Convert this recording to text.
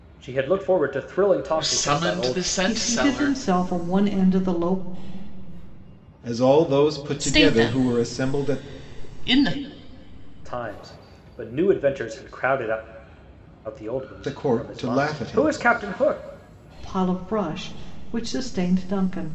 She had looked forward to thrilling talks. Summoned the scent seller. He seated himself on one end of the low. As all those put together who were assembled at times, but new adventures had crowded out the old ones. The court to laugh at him. Who is Captain Hook? Pile of brush, which sustained Duncan.